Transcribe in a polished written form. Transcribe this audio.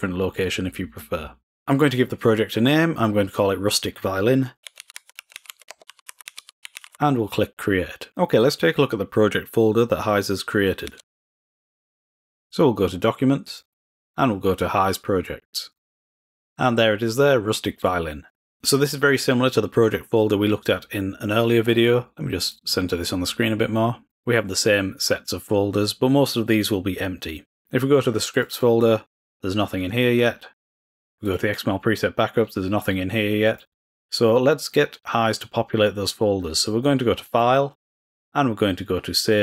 different location if you prefer. I'm going to give the project a name. I'm going to call it Rustic Violin. And we'll click Create. Okay, let's take a look at the project folder that Heise has created. So we'll go to Documents, and we'll go to Heise Projects. And there it is there, Rustic Violin. So this is very similar to the project folder we looked at in an earlier video. Let me just center this on the screen a bit more. We have the same sets of folders, but most of these will be empty. If we go to the scripts folder, there's nothing in here yet. If we go to the XML preset backups, there's nothing in here yet. So let's get Heise to populate those folders. So we're going to go to File, and we're going to go to Save